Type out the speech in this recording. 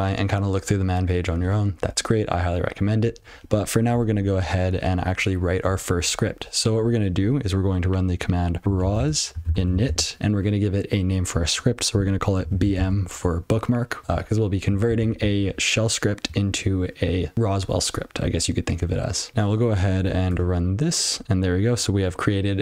and kind of look through the man page on your own, that's great. I highly recommend it. But for now, we're going to go ahead and actually write our first script. So what we're going to do is we're going to run the command RAWS init, and we're going to give it a name for our script. So we're going to call it BM for bookmark, because we'll be converting a shell script into a Roswell script, I guess you could think of it as. Now we'll go ahead and run this, and there we go. So we have created